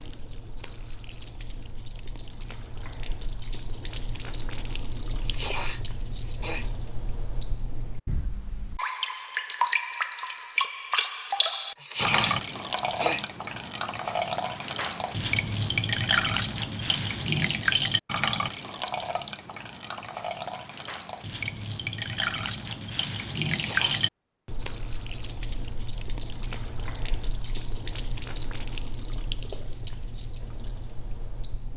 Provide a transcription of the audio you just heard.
(no speech)